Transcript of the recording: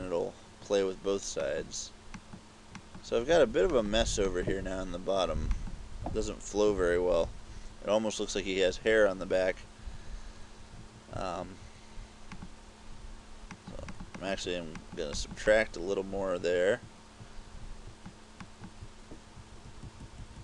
it'll play with both sides. So I've got a bit of a mess over here now in the bottom. It doesn't flow very well. It almost looks like he has hair on the back. So I'm going to subtract a little more there.